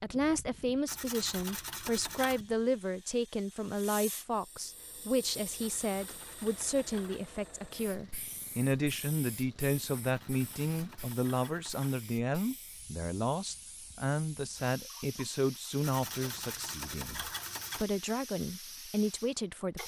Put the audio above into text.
At last a famous physician prescribed the liver taken from a live fox, which, as he said, would certainly effect a cure. In addition, the details of that meeting of the lovers under the elm, their last, and the sad episode soon after succeeding. But a dragon, and it waited for the